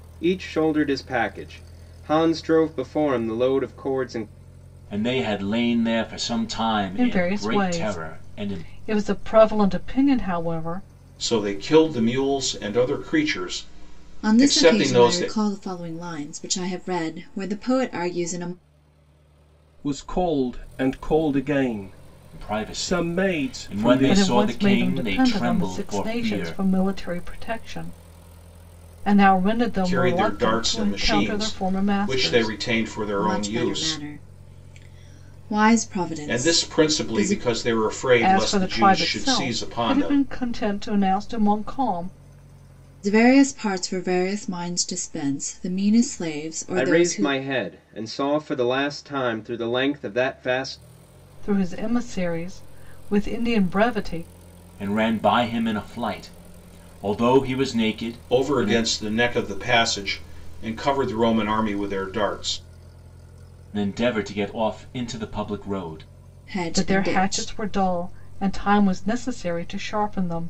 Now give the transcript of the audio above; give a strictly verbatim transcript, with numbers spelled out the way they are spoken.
Each shouldered his package. Hans drove before him the load of cords and... And they had lain there for some time in, in various great ways. terror. And in... It was a prevalent opinion, however. So they killed the mules and other creatures. On this occasion, I recall that... the following lines, which I have read, where the poet argues in a... Was called and called again. Privacy. Some maids, and when they saw the king, they trembled the for fear. For military protection, and now rendered them carried their darts and machines, which they retained for their own use. Wise providence. And this principally because they were afraid lest the Jews should seize upon them. Had been content to announce to Montcalm. The various parts for various minds dispense, the meanest slaves, or I those raised who... my head, and saw for the last time through the length of that vast... through his emissaries, with Indian brevity, and ran by him in a flight, although he was naked, over against the neck of the passage, and covered the Roman army with their darts, and endeavored to get off into the public road. Hedge but their hatchets were dull, and time was necessary to sharpen them.